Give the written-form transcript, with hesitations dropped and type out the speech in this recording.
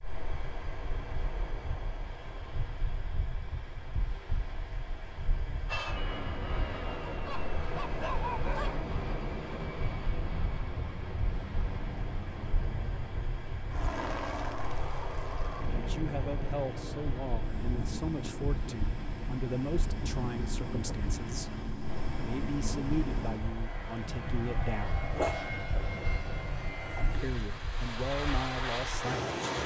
which you have upheld so long and with so much fortitude under the most trying circumstances, may be saluted by you on taking it down. Period. And well nigh lost sight